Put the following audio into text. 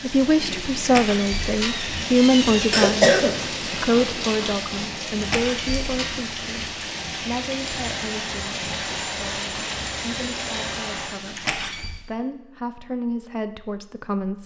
If you wish to preserve an origin, human or divine, a code or a dogma, an ability or a feature, never repair anything that is stolen, even if archive cover. Then, half turning his head towards the Commons,